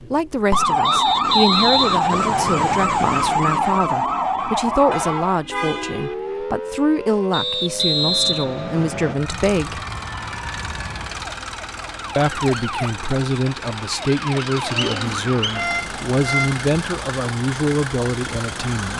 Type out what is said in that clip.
Like the rest of us, he inherited 100 silver drachmas from our father, which he thought was a large fortune, but through ill luck he soon lost it all and was driven to beg. After he became president of the State University of Missouri, was an inventor of unusual ability and attainment.